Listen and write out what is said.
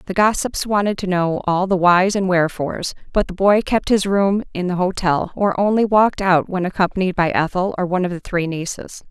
The gossips wanted to know all the whys and wherefores, but the boy kept his room in the hotel or only walked out when accompanied by Ethel or one of the 3 nieces.